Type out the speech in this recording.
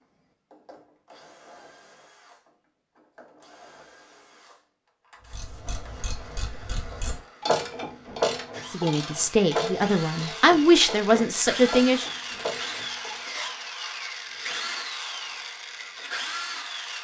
She gave me the steak, the other one. I wish there wasn't such a thing as...